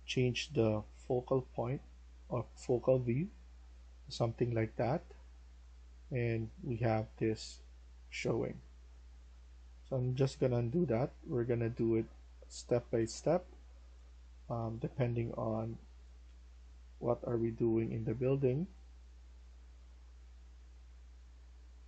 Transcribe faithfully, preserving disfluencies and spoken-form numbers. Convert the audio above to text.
change the focal point or focal view, something like that, and we have this showing. So I'm just gonna undo that. We're gonna do it step by step, um, depending on what are we doing in the building.